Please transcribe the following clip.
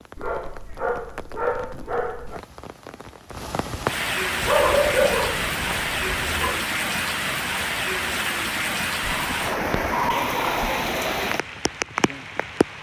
(no speech)